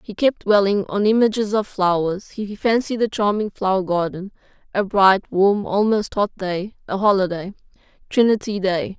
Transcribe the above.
He kept dwelling on images of flowers. He fancied a charming flower garden, a bright, warm, almost hot day, a holiday, Trinity Day.